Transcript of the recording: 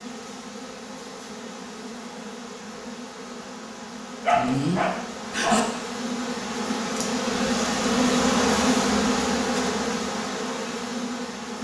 (no speech)